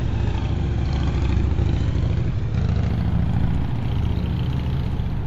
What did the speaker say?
(no speech)